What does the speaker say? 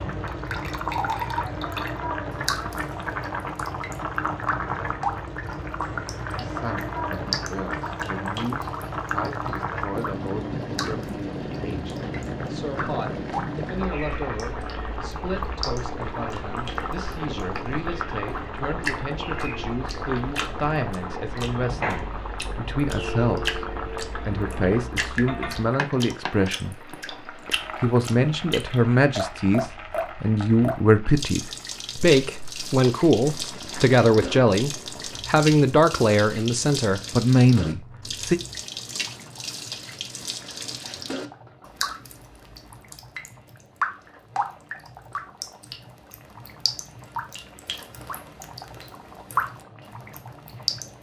So hot, if any are left over, split, toast, and fry them. This is easier. Real estate turned the attention of the Jews who used diamonds as an investment. Between ourselves, and her face assumed its melancholy expression. He was mentioned at Her Majesty's, and you were pitied. Bake, when cool, together with jelly, having the dark layer in the center. But mainly, thick.